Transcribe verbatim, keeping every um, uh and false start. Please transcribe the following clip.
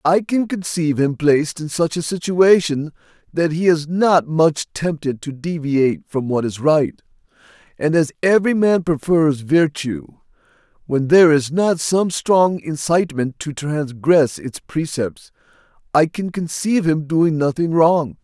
I can conceive him placed in such a situation that he is not much tempted to deviate from what is right. And as every man prefers virtue, when there is not some strong incitement to transgress its precepts, I can conceive him doing nothing wrong.